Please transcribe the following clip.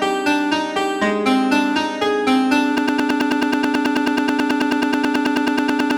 (no speech)